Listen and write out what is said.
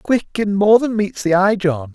Quick and more than meets the eye, John.